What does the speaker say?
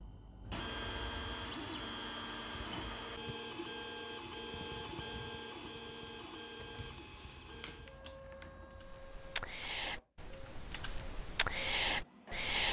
(no speech)